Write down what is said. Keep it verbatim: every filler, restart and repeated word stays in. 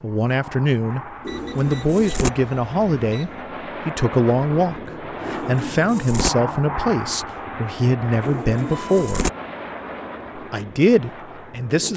One afternoon, when the boys were given a holiday, he took a long walk, and found himself in a place where he had never been before. "I did, and this is